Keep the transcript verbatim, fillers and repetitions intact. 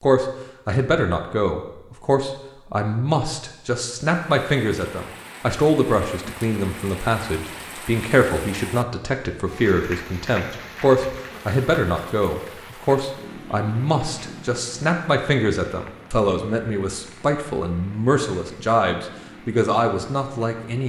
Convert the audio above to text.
Of course, I had better not go. Of course, I must just snap my fingers at them. I stole the brushes to clean them from the passage, being careful he should not detect it for fear of his contempt. Of course, I had better not go. Of course, I must just snap my fingers at them. Fellows met me with spiteful and merciless jibes, because I was not like any